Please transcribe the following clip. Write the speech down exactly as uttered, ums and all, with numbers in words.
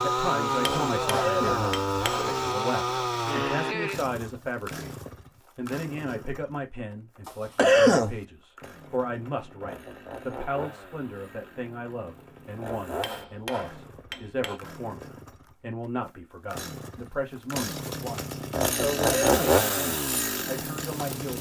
At times, I tell myself I cannot. Left. And casting aside is a fabricating. And then again, I pick up my pen and collect my pages. For I must write. The pallid splendor of that thing I love, and won, and lost, is ever before me, and will not be forgotten. The precious moments of life. So I turned on my heels